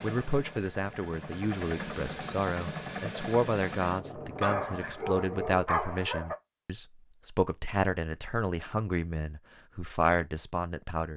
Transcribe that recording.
When reproached for this afterwards, they usually expressed sorrow, and swore by their gods that the guns had exploded without their permission. Spoke of tattered and eternally hungry men who fired despondent powder.